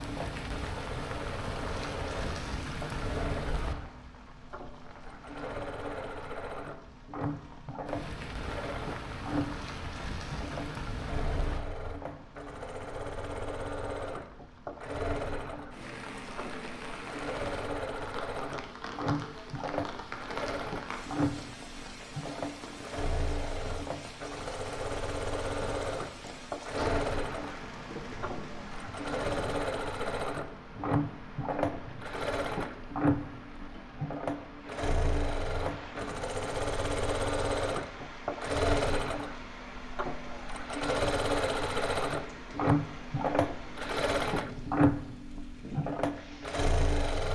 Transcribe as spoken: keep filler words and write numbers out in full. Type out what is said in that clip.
(no speech)